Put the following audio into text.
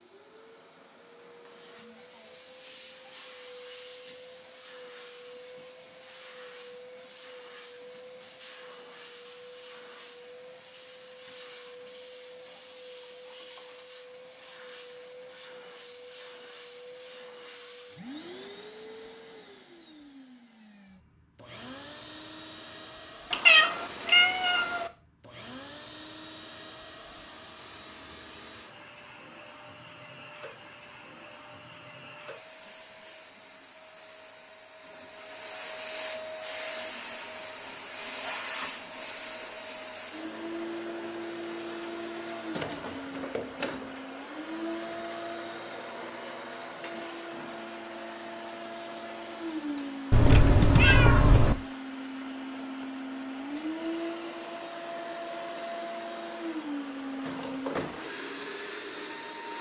(no speech)